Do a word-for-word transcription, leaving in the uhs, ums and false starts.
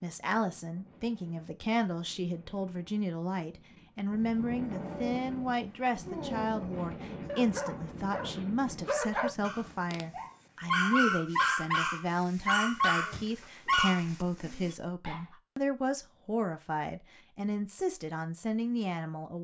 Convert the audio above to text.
Miss Allison, thinking of the candles she had told Virginia to light, and remembering the thin white dress the child wore, instantly thought she must have set herself afire. "I knew they'd each send us a valentine," cried Keith, tearing both of his open. Mother was horrified, and insisted on sending the animal